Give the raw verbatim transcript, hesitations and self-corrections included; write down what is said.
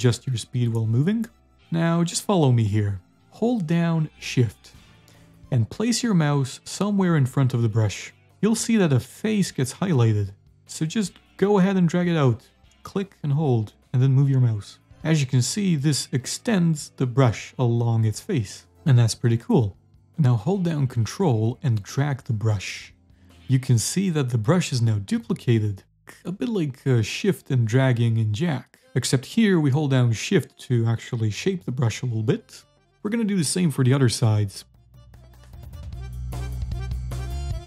adjust your speed while moving. Now just follow me here. Hold down Shift and place your mouse somewhere in front of the brush. You'll see that a face gets highlighted. So just go ahead and drag it out. Click and hold, and then move your mouse. As you can see, this extends the brush along its face, and that's pretty cool. Now hold down Control and drag the brush. You can see that the brush is now duplicated, a bit like uh, Shift and dragging in Jack. Except here we hold down Shift to actually shape the brush a little bit. We're gonna do the same for the other sides.